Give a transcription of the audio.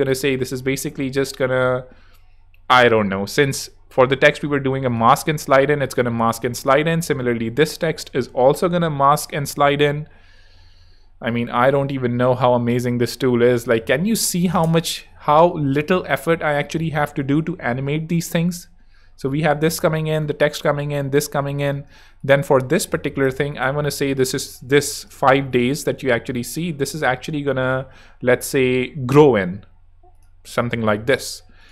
gonna say this is basically just gonna, I don't know, since for the text we were doing a mask and slide in, it's gonna mask and slide in. Similarly, this text is also gonna mask and slide in. I mean, I don't even know how amazing this tool is. Like, can you see how little effort I actually have to do to animate these things? So we have this coming in, the text coming in, this coming in. Then for this particular thing, I'm gonna say this 5 days that you actually see, this is actually gonna, let's say, grow in something like this.